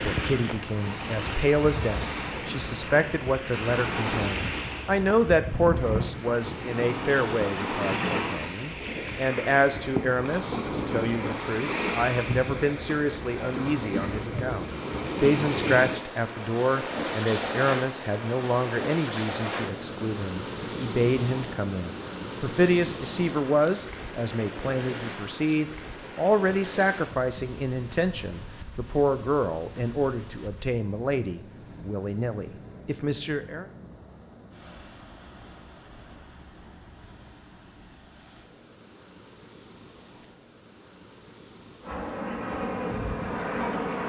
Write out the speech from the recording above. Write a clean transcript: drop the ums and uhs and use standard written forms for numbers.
Poor Kitty became as pale as death. She suspected what the letter contained. "I know that Porthos was in a fair way," replied D'Artagnan, "and as to Aramis, to tell you the truth, I have never been seriously uneasy on his account." Bazin scratched at the door, and as Aramis had no longer any reason to exclude him, he bade him come in. The perfidious deceiver was, as may plainly be perceived, already sacrificing in intention the poor girl in order to obtain Milady willy-nilly. If Monsieur Aramis...